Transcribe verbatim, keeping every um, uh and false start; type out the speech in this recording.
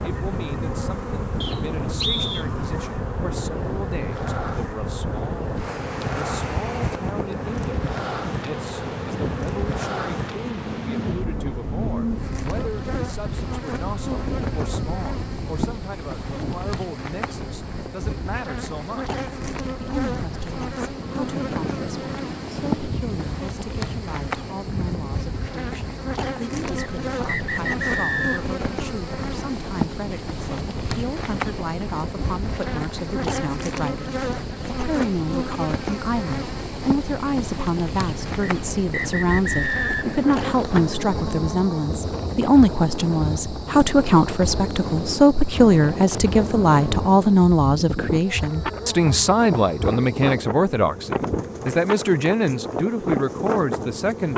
It will mean that something been in a stationary position for several days over a small a small town in England. It's it's the revolutionary thing we have alluded to before. Whether the substance were nostril or spawn or some kind of a firebolt nexus doesn't matter so much. One question is, how to account for something so peculiar as to give to light all the known laws of creation. Linnaeus could have thought hide straw for a broken shoe for some time fretted himself. The old hunter glided off upon the footmarks of the dismounted rider. Ferryman would call it an island, and with your eyes upon the vast verdant sea that surrounds it, you could not help being struck with the resemblance. The only question was, how to account for a spectacle so peculiar as to give the lie to all the known laws of creation. Casting sidelight on the mechanics of orthodoxy is that Mister Jennens dutifully records the second